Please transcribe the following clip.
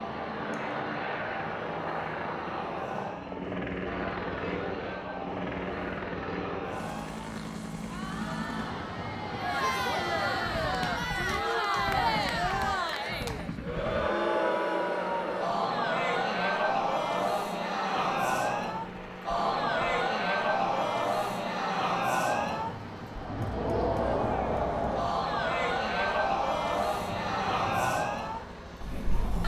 (no speech)